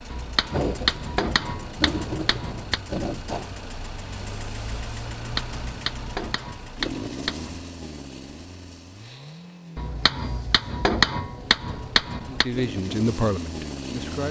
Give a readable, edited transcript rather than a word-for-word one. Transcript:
Divisions in the Parliament. Describe